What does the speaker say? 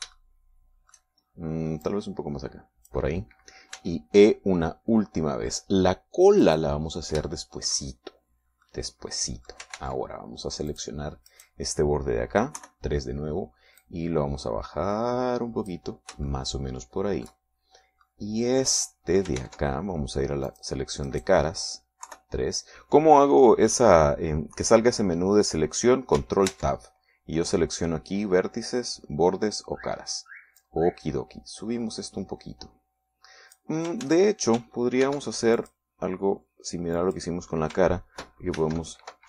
Tal vez un poco más acá, por ahí. Y E una última vez. La cola la vamos a hacer despuesito. Ahora vamos a seleccionar este borde de acá, 3 de nuevo, y lo vamos a bajar un poquito, más o menos por ahí. Y este de acá, vamos a ir a la selección de caras, 3. ¿Cómo hago que salga ese menú de selección? Control Tab. Y yo selecciono aquí vértices, bordes o caras. Okidoki. Subimos esto un poquito. De hecho, podríamos hacer algo similar a lo que hicimos con la cara. Y podemos